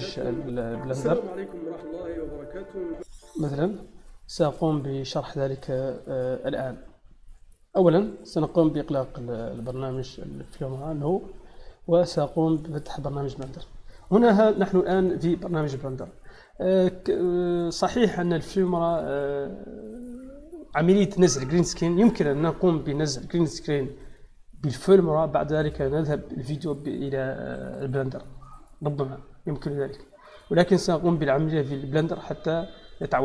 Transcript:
البلندر. السلام عليكم ورحمة الله وبركاته. مثلا سأقوم بشرح ذلك الآن. أولا سنقوم بإغلاق البرنامج الفلوما نو، وسأقوم بفتح برنامج بلندر. هنا نحن الآن في برنامج بلندر. صحيح أن الفلوما عملية نزع جرين سكرين يمكن أن نقوم بنزع جرين سكرين بالفلوما، بعد ذلك نذهب الفيديو إلى البلندر، ربما يمكن ذلك، ولكن سأقوم بالعملية في البلندر حتى